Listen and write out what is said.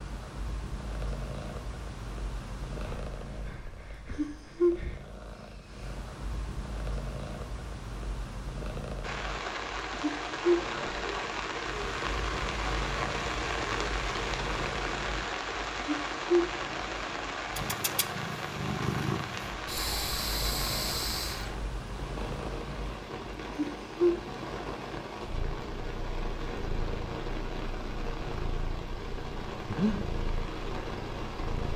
(no speech)